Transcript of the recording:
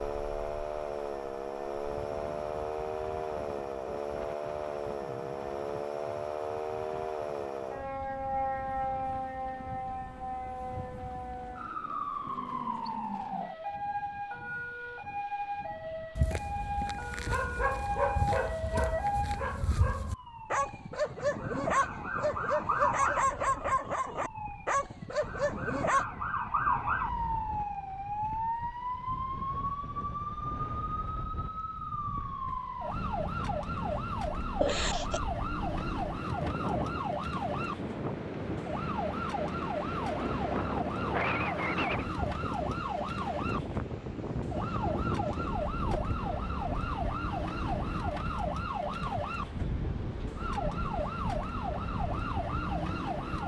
(no speech)